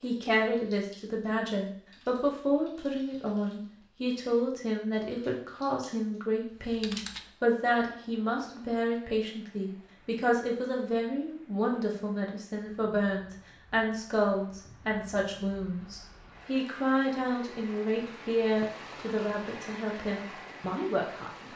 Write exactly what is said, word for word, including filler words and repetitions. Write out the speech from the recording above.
He carried it to the badger, but before putting it on he told him that it would cause him great pain, but that he must bear it patiently, because it was a very wonderful medicine for burns and scalds and such wounds. He cried out in great fear to the rabbit to help him. "My work cut,